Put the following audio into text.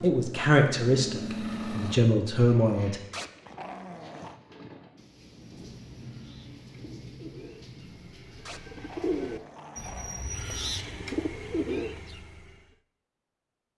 It was characteristic of the general turmoil.